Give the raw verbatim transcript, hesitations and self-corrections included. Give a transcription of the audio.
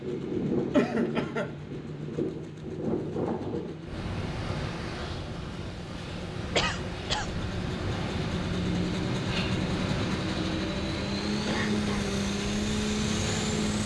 (no speech)